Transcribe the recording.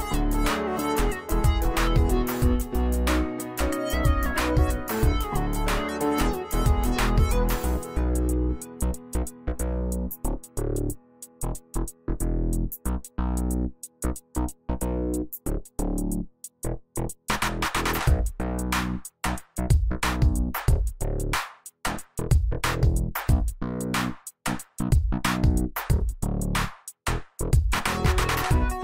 (no speech)